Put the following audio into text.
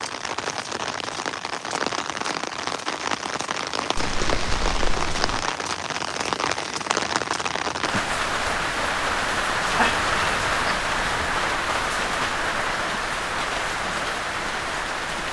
(no speech)